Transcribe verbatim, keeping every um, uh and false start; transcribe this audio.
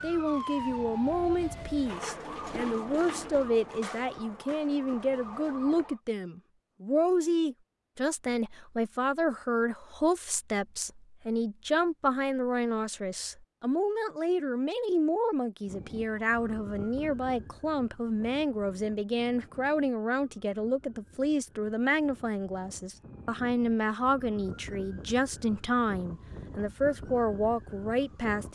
They won't give you a moment's peace. And the worst of it is that you can't even get a good look at them. Rosie! Just then, my father heard hoof steps, and he jumped behind the rhinoceros. A moment later, many more monkeys appeared out of a nearby clump of mangroves and began crowding around to get a look at the fleas through the magnifying glasses. Behind a mahogany tree just in time, and the first four walked right past